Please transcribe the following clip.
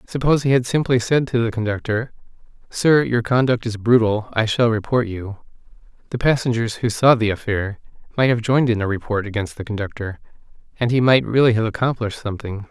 Suppose he had simply said to the conductor, "Sir, your conduct is brutal. I shall report you." The passengers who saw the affair might have joined in a report against the conductor, and he might really have accomplished something